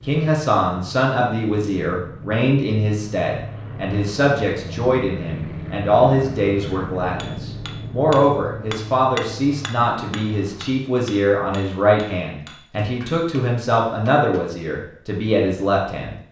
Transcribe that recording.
King Hasan, son of the Wazir, reigned in his stead, and his subjects joyed in him, and all his days were gladness. Moreover, his father ceased not to be his chief Wazir on his right hand, and he took to himself another Wazir, to be at his left hand.